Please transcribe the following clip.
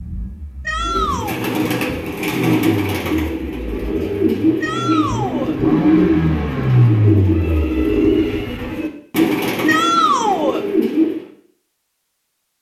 (no speech)